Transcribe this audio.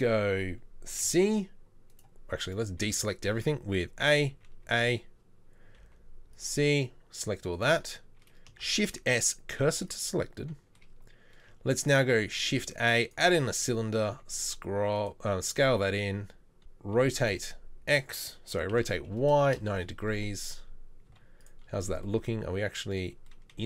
go C. Actually, let's deselect everything with A, C, select all that. Shift S, cursor to selected. Let's now go Shift A, add in a cylinder, scale that in, rotate Y 90 degrees. How's that looking? Are we actually